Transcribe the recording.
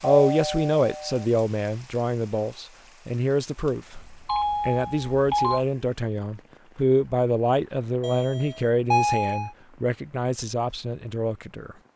"Oh, yes, we know it," said the old man, drawing the bolts, "and here is the proof." And at these words he let in D'Artagnan, who, by the light of the lantern he carried in his hand, recognized his obstinate interlocutor.